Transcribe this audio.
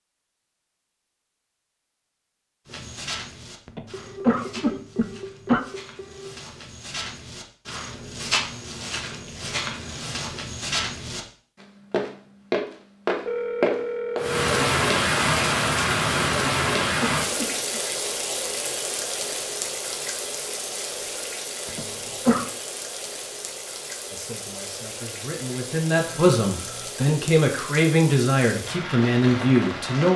Written within that bosom, then came a craving desire to keep the man in view, to know